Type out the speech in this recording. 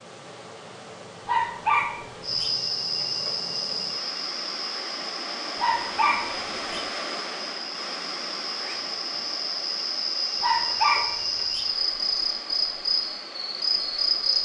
(no speech)